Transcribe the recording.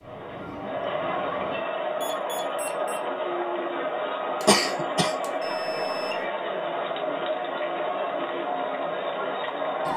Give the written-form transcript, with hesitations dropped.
(no speech)